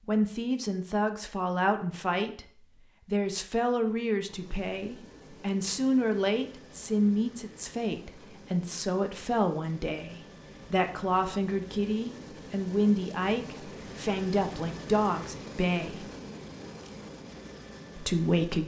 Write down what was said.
When thieves and thugs fall out and fight, there's fell arrears to pay, and soon or late sin meets its fate, and so it fell one day. That claw-fingered Kitty and Windy Ike fanged up like dogs at bay. To wake